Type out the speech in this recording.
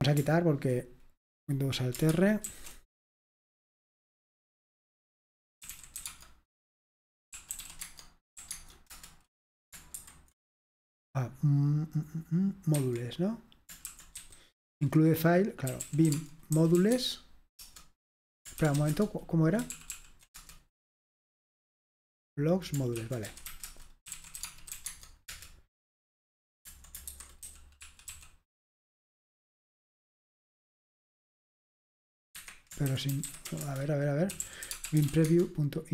Vamos a quitar porque Windows Alt R. Módulos, ¿no? Include file, claro, bin módulos. Espera un momento, ¿cómo era? Logs módulos, vale. Pero sin, a ver. Bin preview.in